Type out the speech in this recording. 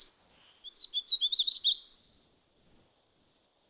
(no speech)